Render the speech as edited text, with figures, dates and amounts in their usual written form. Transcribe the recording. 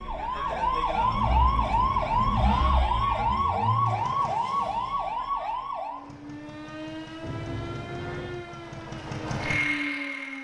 (no speech)